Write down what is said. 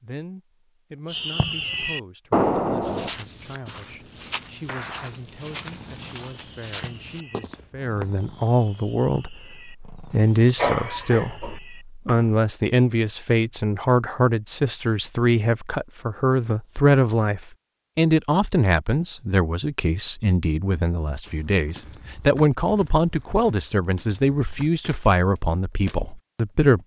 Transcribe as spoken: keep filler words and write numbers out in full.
Then it must not be supposed her intelligence was childish. She was as intelligent as she was fair, and she was fairer than all the world, and is so still, unless the envious Fates and hard-hearted sisters three have cut for her the thread of life. And it often happens, there was a case, indeed, within the last few days, that when called upon to quell disturbances, they refuse to fire upon the people. The bitter